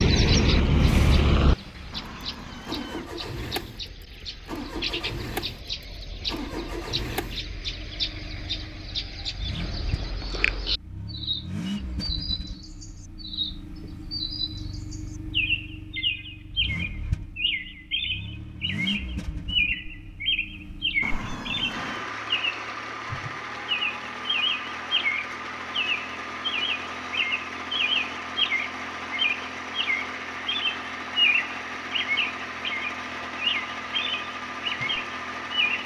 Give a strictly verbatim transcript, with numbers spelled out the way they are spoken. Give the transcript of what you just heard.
(no speech)